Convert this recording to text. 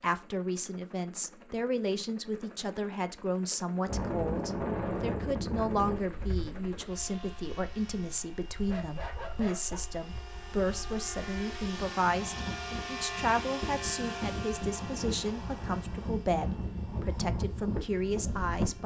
After recent events, their relations with each other had grown somewhat cold. There could no longer be mutual sympathy or intimacy between them. In his system, berths were suddenly improvised, and each traveler had soon at his disposition a comfortable bed, protected from curious eyes